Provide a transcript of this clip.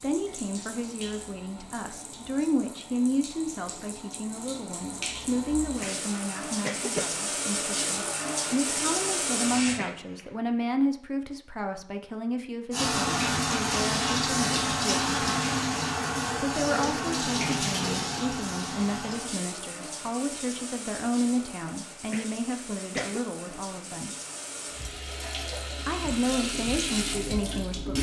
Then he came for his year of waiting to us, during which he amused himself by teaching the little ones, moving the way from their mathematical brothers and sisters. It is commonly said among the Gauchos that when a man has proved his prowess by killing a few of his opponents, he is thereafter permitted to kill. But there were also Presbyterians, Lutherans, and Methodist ministers, all with churches of their own in the town, and he may have flirted a little with all of them. I had no inclination to do anything with books